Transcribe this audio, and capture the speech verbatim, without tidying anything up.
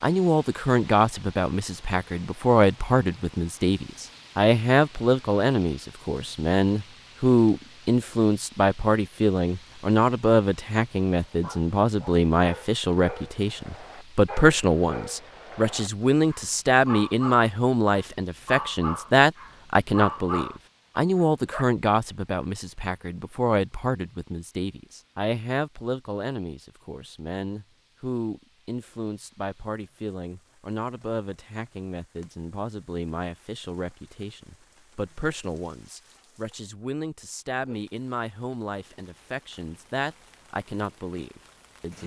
I knew all the current gossip about Missus Packard before I had parted with Miz Davies. I have political enemies, of course, men who, influenced by party feeling, are not above attacking methods and possibly my official reputation, but personal ones, wretches willing to stab me in my home life and affections, that I cannot believe. I knew all the current gossip about Missus Packard before I had parted with Miz Davies. I have political enemies, of course, men who, influenced by party feeling, are not above attacking methods and possibly my official reputation, but personal ones, wretches willing to stab me in my home life and affections, that I cannot believe. It's